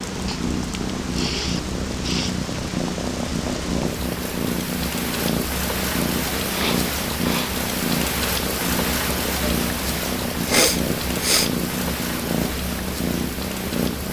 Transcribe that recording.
(no speech)